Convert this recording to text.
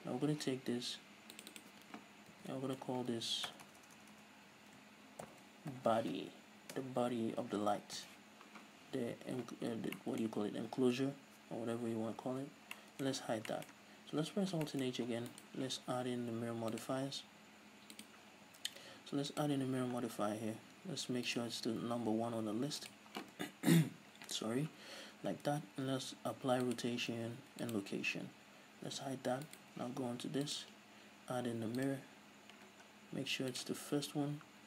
Now we're going to take this and we're going to call this body, the body of the light, the what do you call it, enclosure or whatever you want to call it. And let's hide that. So let's press Alt and H again. Let's add in the mirror modifiers. So let's add in the mirror modifier here. Let's make sure it's the number 1 on the list. Sorry, like that. And let's apply rotation and location. Let's hide that. Now go on to this, add in the mirror, make sure it's the first one,